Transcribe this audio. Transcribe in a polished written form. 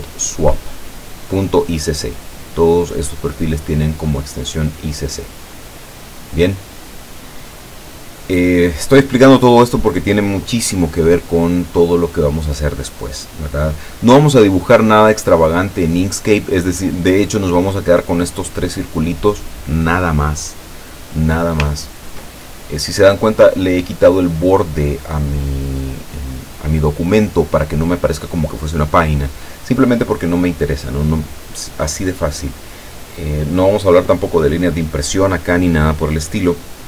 swap.icc. Todos estos perfiles tienen como extensión ICC. Bien. Estoy explicando todo esto porque tiene muchísimo que ver con todo lo que vamos a hacer después, ¿verdad? No vamos a dibujar nada extravagante en Inkscape, es decir, de hecho nos vamos a quedar con estos 3 circulitos, nada más. Si se dan cuenta, le he quitado el borde a mi documento para que no me parezca como que fuese una página, simplemente porque no me interesa, ¿no? Así de fácil. No vamos a hablar tampoco de líneas de impresión acá ni nada por el estilo,